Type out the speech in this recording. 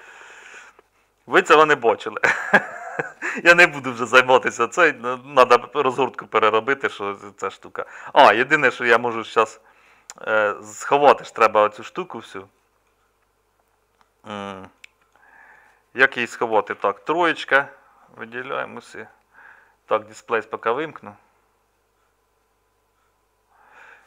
Ви цього не бачили. Я не буду вже займатися цим, треба розгортку переробити, що ця штука. Єдине, що я можу зараз сховати ж треба цю штуку всю. Як її сховати? Так, троєчка. Виділяємо усі. Так, дисплей поки вимкну.